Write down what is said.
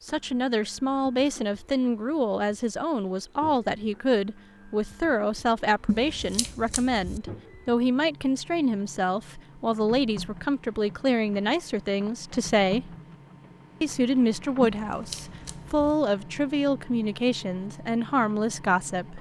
Such another small basin of thin gruel as his own was all that he could, with thorough self-approbation, recommend, though he might constrain himself, while the ladies were comfortably clearing the nicer things, to say, "He suited Mr. Woodhouse, full of trivial communications and harmless gossip."